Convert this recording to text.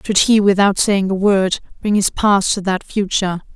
should he, without saying a word, bring his past to that future.